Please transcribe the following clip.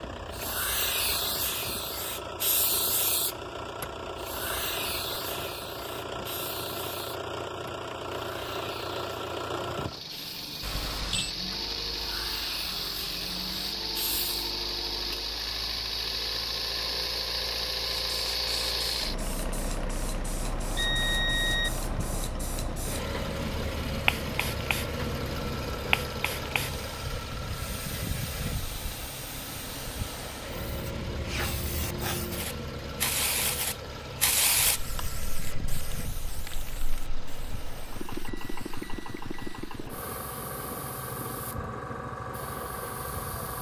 (no speech)